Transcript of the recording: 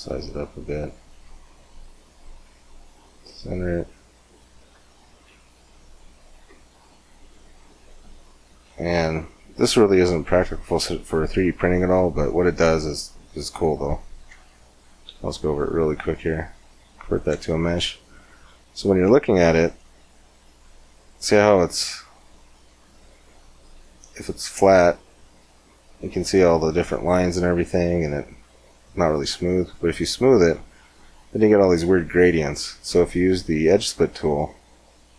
Size it up a bit. Center it. And this really isn't practical for 3D printing at all, but what it does is cool though. Let's go over it really quick here. Convert that to a mesh. So when you're looking at it, see how if it's flat, you can see all the different lines and everything, and it's not really smooth. But if you smooth it, then you get all these weird gradients. So if you use the edge split tool,